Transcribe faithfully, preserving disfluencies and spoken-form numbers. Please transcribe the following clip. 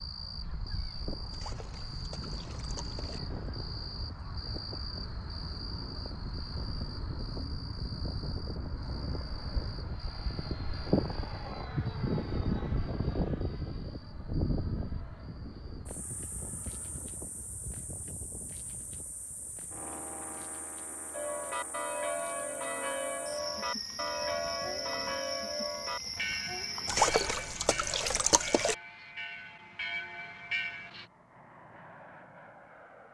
(no speech)